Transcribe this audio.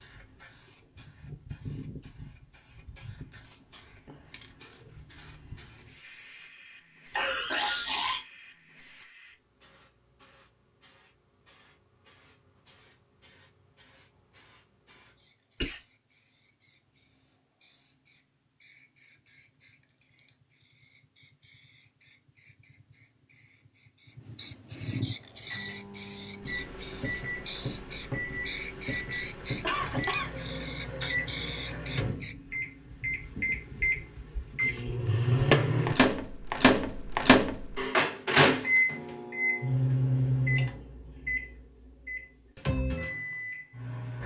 (no speech)